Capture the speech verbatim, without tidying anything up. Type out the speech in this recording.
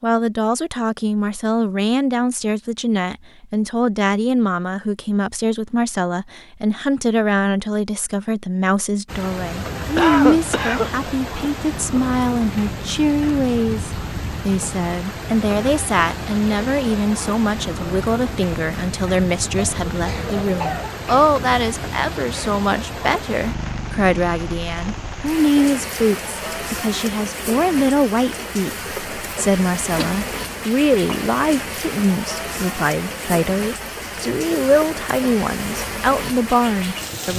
While the dolls were talking, Marcella ran downstairs with Jeanette and told Daddy and Mama, who came upstairs with Marcella, and hunted around until they discovered the mouse's doorway. "We miss her happy painted smile and her cheery ways," they said. And there they sat and never even so much as wiggled a finger until their mistress had left the room. "Oh, that is ever so much better," cried Raggedy Ann. "Her name is Boots because she has four little white feet," said Marcella. "Really live kittens," replied Fido. "Three little tiny ones out in the barn,"